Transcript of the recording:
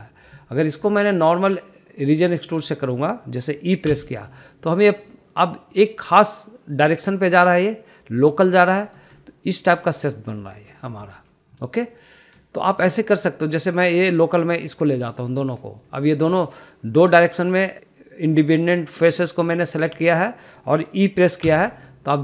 अगर इसको मैंने नॉर्मल रीजन एक्सट्रूड से करूँगा, जैसे ई प्रेस किया, तो हमें अब एक खास डायरेक्शन पे जा रहा है, ये लोकल जा रहा है, तो इस टाइप का शेप बन रहा है ये हमारा। ओके, तो आप ऐसे कर सकते हो, जैसे मैं ये लोकल में इसको ले जाता हूँ दोनों को। अब ये दोनों 2 डायरेक्शन में इंडिपेंडेंट फेसेस को मैंने सेलेक्ट किया है और ई प्रेस किया है,